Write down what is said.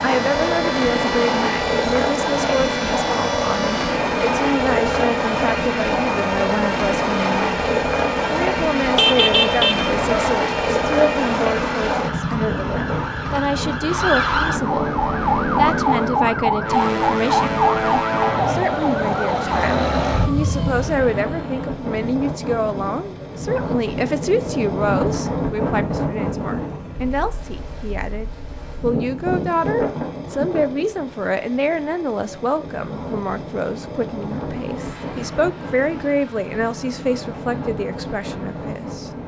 I've ever heard of you as a great knight, but your misfortune has fallen upon me. It seems that I shall have been captured by heathen by one of us from the men. 3 or 4 minutes later, we got me with 6 soldiers, 2 of them bore torches, entered the river. Then I should do so if possible. That meant if I could obtain your permission. Certainly, my dear child. Can you suppose I would ever think of permitting you to go alone? Certainly, if it suits you, Rose, replied Mr. Dinsmore. And Elsie, he added. Will you go, daughter? Some bear reason for it, and they are nonetheless welcome, remarked Rose, quickening her pace. He spoke very gravely, and Elsie's face reflected the expression of his.